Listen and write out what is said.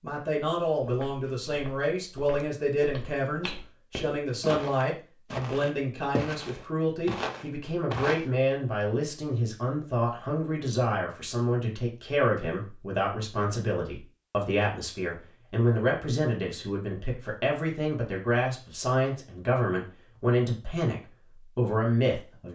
Might they not all belong to the same race, dwelling as they did in caverns, shunning the sunlight, and blending kindness with cruelty? He became a great man by listing his unthought, hungry desire for someone to take care of him without responsibility, of the atmosphere, and when the representatives who had been picked for everything but their grasp of science and government went into panic over a myth of